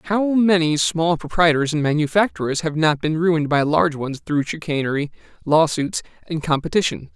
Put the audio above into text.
How many small proprietors and manufacturers have not been ruined by large ones through chicanery, lawsuits, and competition?